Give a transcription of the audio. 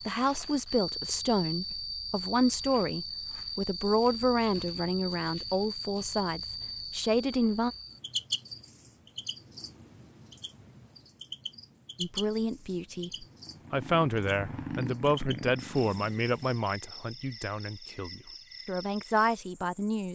The house was built of stone, of 1 story, with a broad veranda running around all 4 sides, shaded in brilliant beauty. I found her there, and above her dead form I made up my mind to hunt you down and kill you. Of anxiety by the news.